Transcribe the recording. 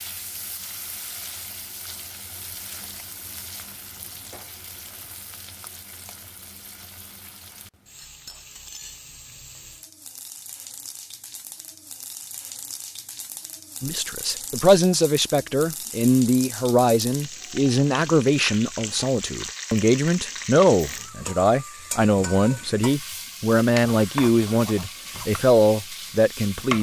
Mistress. The presence of a specter in the horizon is an aggravation of solitude. Engagement? No, answered I. I know of one, said he, where a man like you is wanted, a fellow that can please